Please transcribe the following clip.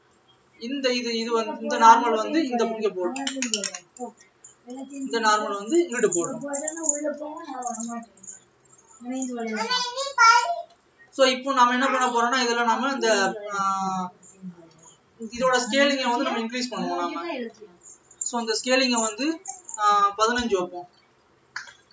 இந்த இது வந்து இந்த நார்மல் வந்து இந்த இங்க போடுறோம், இந்த நார்மல் வந்து இங்கிட்டு போடுறோம். சோ இப்போ நாம என்ன பண்ண போறோம்னா இதெல்லாம் நாம இந்த இதோட ஸ்கேலிங்கை வந்து நம்ம இன்க்ரீஸ் பண்ணுவோம் நாம. சோ அந்த ஸ்கேலிங்கை வந்து 15 வைப்போம்.